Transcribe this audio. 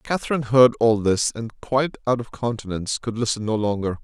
Catherine heard all this, and quite out of countenance, could listen no longer.